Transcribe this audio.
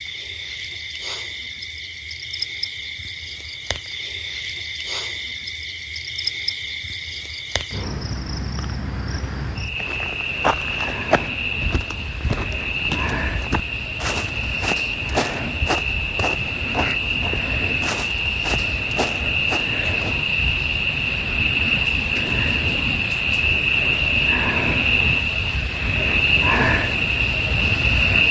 (no speech)